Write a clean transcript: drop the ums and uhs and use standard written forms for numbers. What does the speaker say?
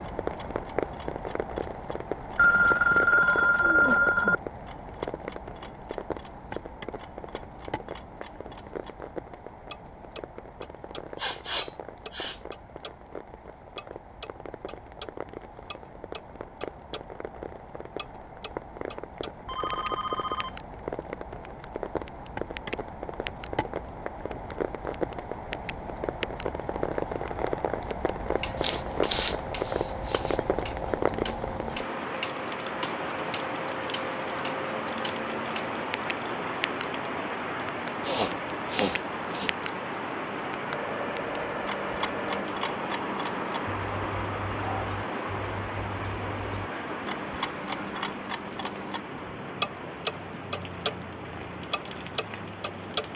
(no speech)